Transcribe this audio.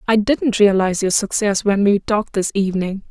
I didn't realize your success when we talked this evening.